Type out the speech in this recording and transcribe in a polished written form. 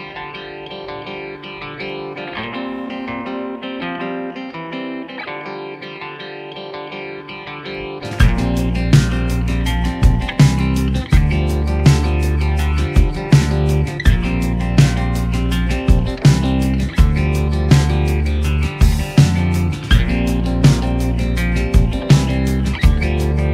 (no speech)